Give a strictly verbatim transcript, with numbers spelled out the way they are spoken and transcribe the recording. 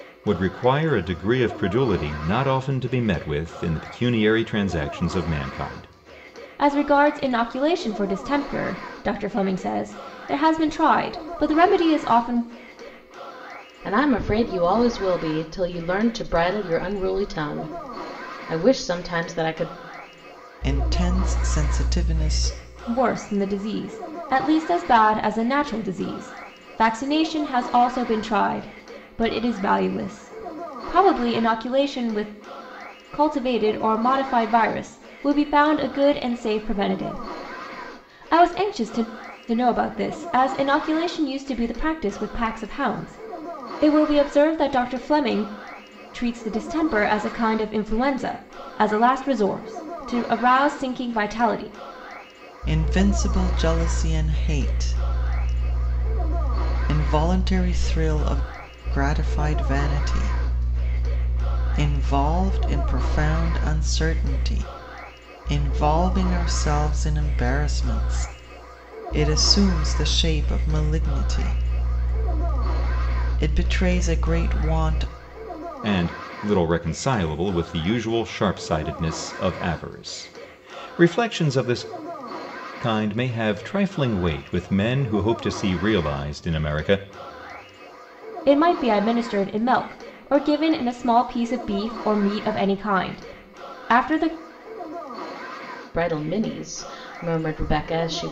would require a degree of credulity not often to be met with in the pecuniary transactions of mankind. As regards inoculation for distemper, Doctor Fleming says, there has been tried, but the remedy is often... And I'm afraid you always will be, till you learn to bridle your unruly tongue. I wish sometimes that I could... Intense sensitiveness. Worse than the disease, at least as bad as a natural disease. Vaccination has also been tried, but it is valueless. Probably inoculation with cultivated or modified virus will be found a good and safe preventative. I was anxious to, to know about this, as inoculation used to be the practice with packs of hounds. It will be observed that Doctor Fleming treats the distemper as a kind of influenza, as a last resort, to arouse sinking vitality. Invincible jealousy and hate. Involuntary thrill of gratified vanity. Involved in profound uncertainty. Involving ourselves in embarrassments. It assumes the shape of malignity. It betrays a great want, and little reconcilable with the usual sharp-sightedness of avarice. Reflections of this kind may have trifling weight with men who hope to see realized in America. It might be administered in milk, or given in a small piece of beef or meat of any kind. After the bridal minis, murmured Rebecca as she